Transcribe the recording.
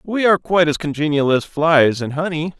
We are quite as congenial as flies and honey.